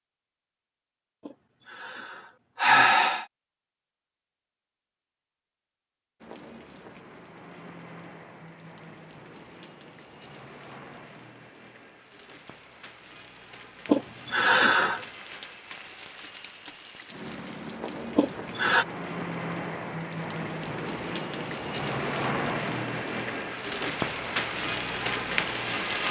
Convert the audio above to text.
(no speech)